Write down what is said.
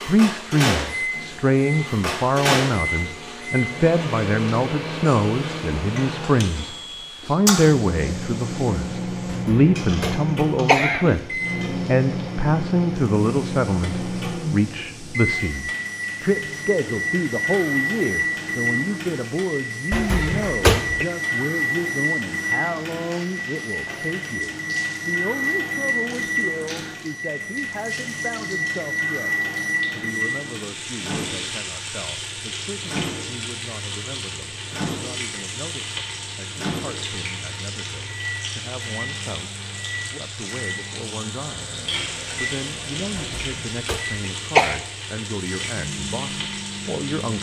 3 streams, straying from the faraway mountains and fed by their melted snows and hidden springs, find their way through the forest, leap and tumble over the cliffs, and, passing through the little settlement, reach the sea. Trips scheduled through the whole year, so when you get aboard, you know just where you're going and how long it will take you. The only trouble with Bill is that he hasn't found himself yet. Do you remember those few words I cannot tell? But certainly he would not have remembered them. He would not even have noticed them. And his heart seemed magnificent. To have one's house swept away before one's eyes. But then, you know you can take the next train of cars and go to your aunt in Boston, or your uncle